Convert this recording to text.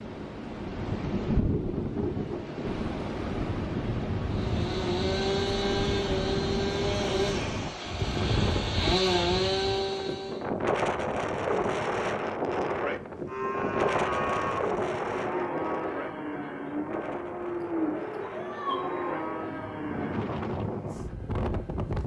(no speech)